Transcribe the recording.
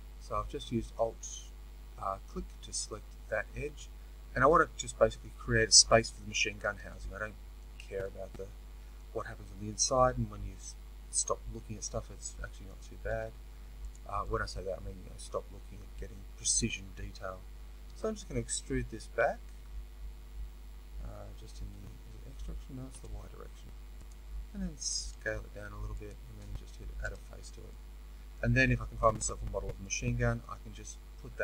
So I've just used Alt-click to select that edge, and I want to just basically create a space for the machine gun housing. I don't care about what happens on the inside, and when you stop looking at stuff, it's actually not too bad. When I say that, I mean stop looking at getting precision detail. So I'm just going to extrude this back, just in the X direction, no, it's the Y direction, and then scale it down a little bit, and then just hit add a face to it. And then if I can find myself a model of a machine gun, I can just